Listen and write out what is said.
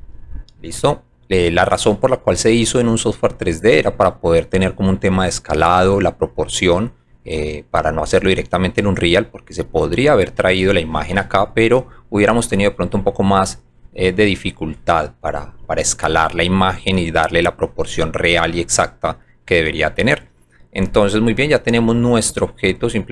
¿Listo? La razón por la cual se hizo en un software 3D era para poder tener como un tema de escalado, la proporción, para no hacerlo directamente en Unreal, porque se podría haber traído la imagen acá, pero hubiéramos tenido de pronto un poco más de dificultad para escalar la imagen y darle la proporción real y exacta que debería tener. Entonces muy bien, ya tenemos nuestro objeto, simplemente